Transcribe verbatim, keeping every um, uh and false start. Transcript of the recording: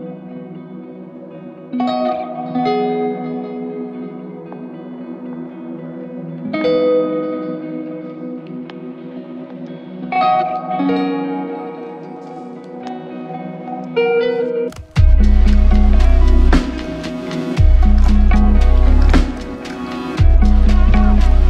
(no speech)